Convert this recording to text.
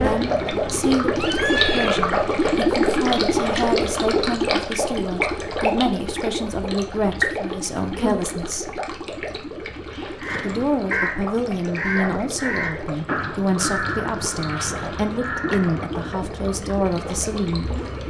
See, with critical composure, he confided to her the statement of the steward, with many expressions of regret for his own carelessness. The door of the pavilion being also open, he went softly upstairs and looked in at the half-closed door of the saloon,